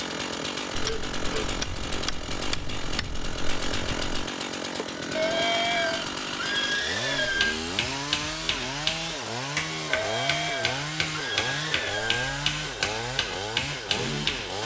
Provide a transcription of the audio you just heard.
(no speech)